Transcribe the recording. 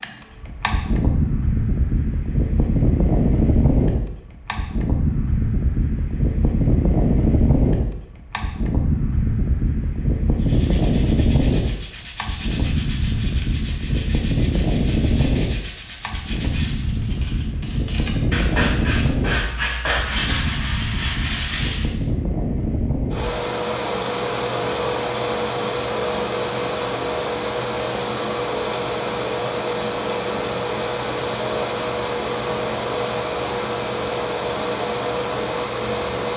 (no speech)